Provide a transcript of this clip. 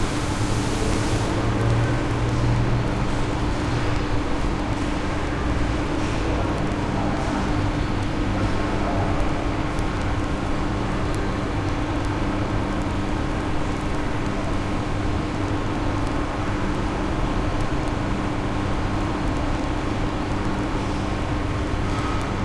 (no speech)